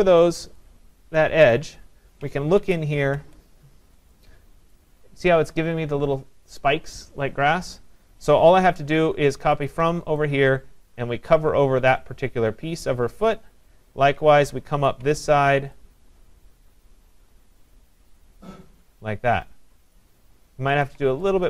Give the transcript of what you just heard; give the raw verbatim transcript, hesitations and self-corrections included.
those, that edge, we can look in here. See how it's giving me the little spikes like grass? So all I have to do is copy from over here, and we cover over that particular piece of her foot. Likewise, we come up this side like that. You might have to do a little bit